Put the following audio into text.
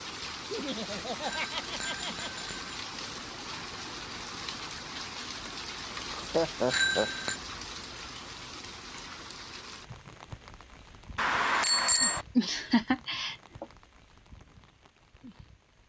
(no speech)